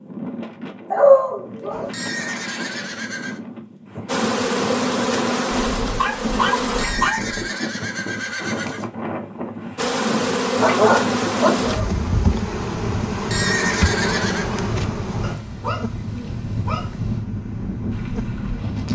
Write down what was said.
(no speech)